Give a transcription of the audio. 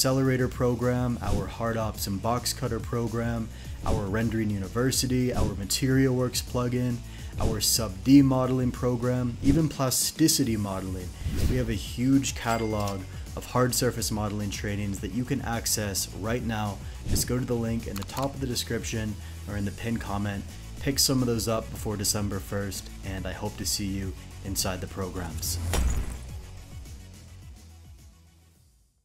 Accelerator program, our HardOps and Box Cutter program, our Rendering University, our MaterialWorks plugin, our Sub-D modeling program, even plasticity modeling. We have a huge catalog of hard surface modeling trainings that you can access right now. Just go to the link in the top of the description or in the pinned comment, pick some of those up before December 1st, and I hope to see you inside the programs.